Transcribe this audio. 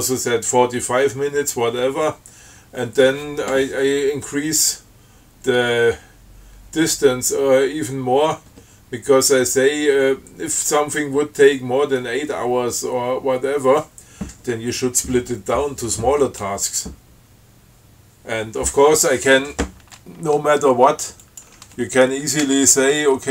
also said 45 minutes, whatever, and then I increase the distance even more, because I say if something would take more than 8 hours or whatever, then you should split it down to smaller tasks. And of course I can, no matter what, you can easily say, okay,